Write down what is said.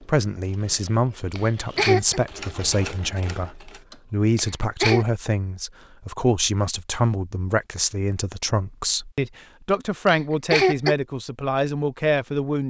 Presently Mrs. Mumford went up to inspect the forsaken chamber. Louise had packed all her things. Of course she must have tumbled them recklessly into the trunks. Dr. Frank will take his medical supplies and will care for the wounded.